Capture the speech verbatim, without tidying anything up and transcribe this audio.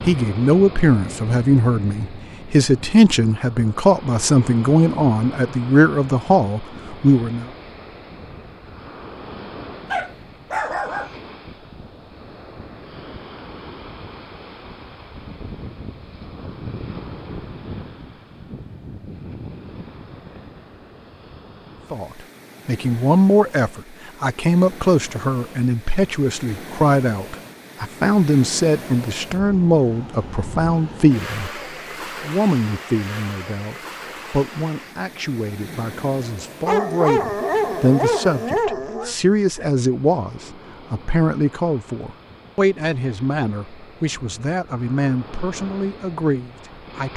He gave no appearance of having heard me. His attention had been caught by something going on at the rear of the hall we were now. Thought. Making one more effort, I came up close to her and impetuously cried out. I found them set in the stern mold of profound feeling. Womanly feeling, no doubt, but one actuated by causes far greater than the subject, serious as it was, apparently called for. Wait at his manner, which was that of a man personally aggrieved.